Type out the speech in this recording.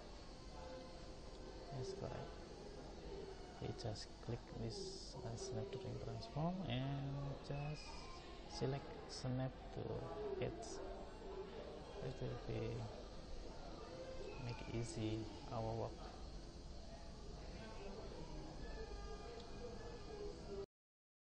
That's correct. Okay, just click this snap to ring transform and just select snap to edge. It will be make easy our work.